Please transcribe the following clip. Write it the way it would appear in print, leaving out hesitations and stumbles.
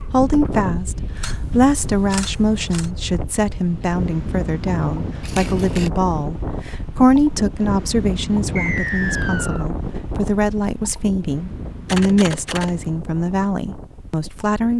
Holding fast, lest a rash motion should set him bounding further down, like a living ball, Corny took an observation as rapidly as possible, for the red light was fading, and the mist rising from the valley. Most flattering